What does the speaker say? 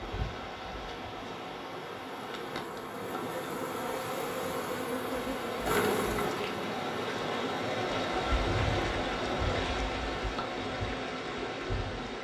(no speech)